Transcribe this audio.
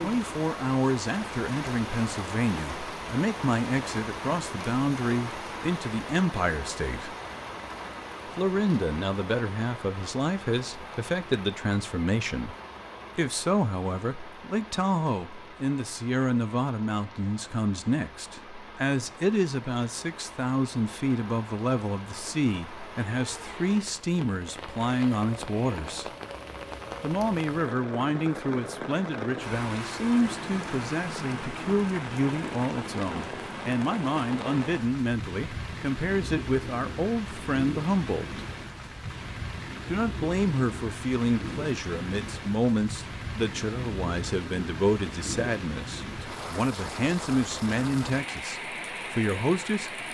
24 hours after entering Pennsylvania, I make my exit across the boundary into the Empire State. Florinda, now the better half of his life, has effected the transformation. If so, however, Lake Tahoe in the Sierra Nevada mountains comes next, as it is about 6,000 feet above the level of the sea and has 3 steamers plying on its waters. The Maumee River, winding through its splendid rich valley, seems to possess a peculiar beauty all its own, and my mind, unbidden mentally, compares it with our old friend the Humboldt. Do not blame her for feeling pleasure amidst moments that should otherwise have been devoted to sadness. One of the handsomest men in Texas. For your hostess,